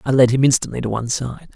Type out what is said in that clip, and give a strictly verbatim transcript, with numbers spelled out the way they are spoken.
I led him instantly to one side.